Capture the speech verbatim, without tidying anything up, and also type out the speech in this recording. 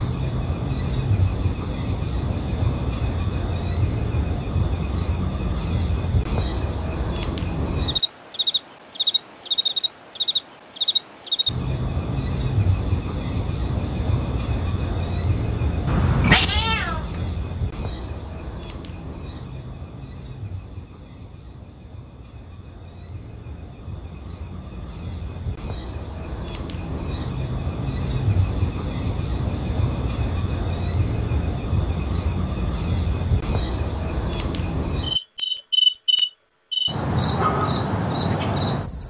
(no speech)